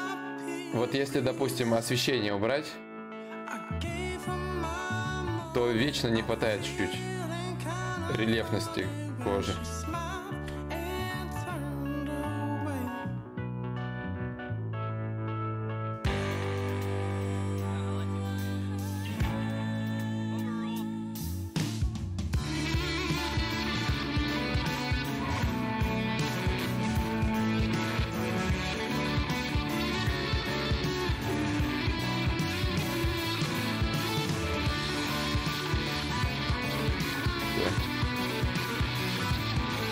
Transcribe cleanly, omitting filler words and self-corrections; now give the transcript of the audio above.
Вот если, допустим, освещение убрать, то вечно не хватает чуть-чуть рельефности кожи.